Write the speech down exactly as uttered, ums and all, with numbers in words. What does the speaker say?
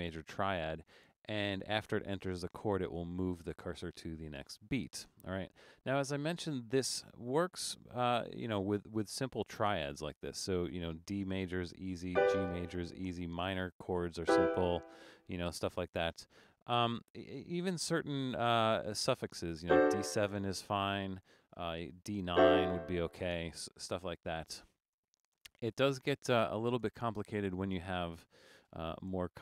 major triad, and after it enters the chord, it will move the cursor to the next beat. All right. Now, as I mentioned, this works, uh, you know, with with simple triads like this. So, you know, D major is easy, G major is easy, minor chords are simple, you know, stuff like that. Um, even certain uh, suffixes, you know, D seven is fine, uh, D nine would be okay, s stuff like that. It does get uh, a little bit complicated when you have uh, more